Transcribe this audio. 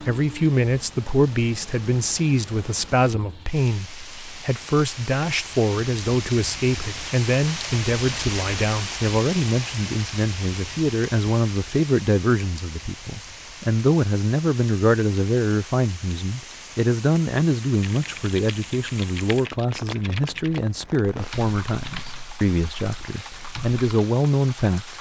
Every few minutes the poor beast had been seized with a spasm of pain, had first dashed forward as though to escape it, and then endeavored to lie down. We have already mentioned incidentally the theatre as one of the favorite diversions of the people, and though it has never been regarded as a very refined amusement, it has done and is doing much for the education of the lower classes in the history and spirit of former times, previous chapter, and it is a well-known fact